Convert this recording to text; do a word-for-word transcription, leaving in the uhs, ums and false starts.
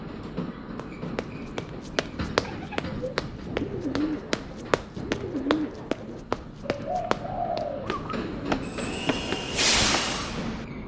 (no speech)